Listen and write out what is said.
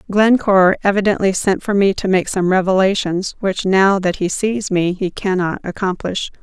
Glencore evidently sent for me to make some revelations, which now that he sees me, he cannot accomplish.